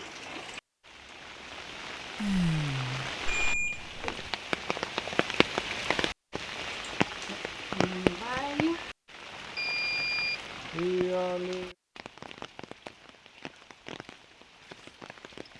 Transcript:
Vai. E